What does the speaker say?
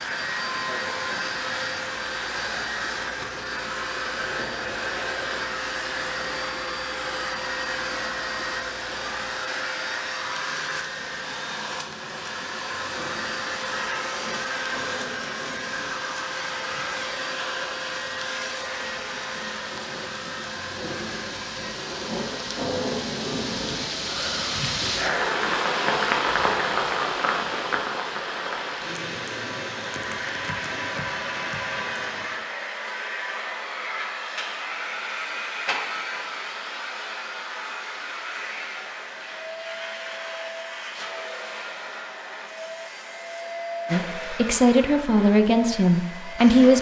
Excited her father against him, and he was